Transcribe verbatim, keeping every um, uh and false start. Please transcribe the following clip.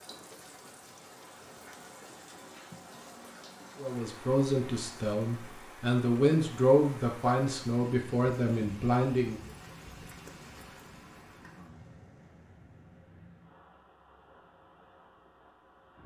was frozen to stone, and the winds drove the fine snow before them in blinding.